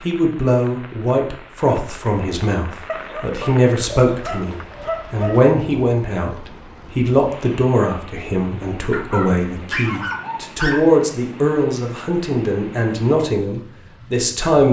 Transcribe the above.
He would blow white froth from his mouth, but he never spoke to me, and when he went out, he locked the door after him and took away the key. Towards the Earls of Huntingdon and Nottingham, this time